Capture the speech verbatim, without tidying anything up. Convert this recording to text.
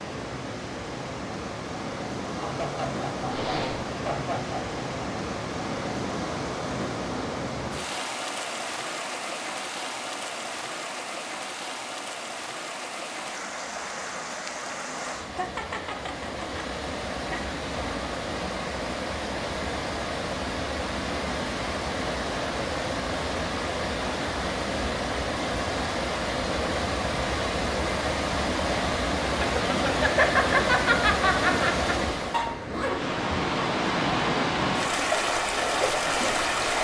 (no speech)